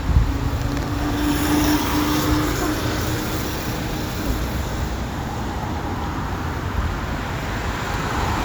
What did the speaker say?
(no speech)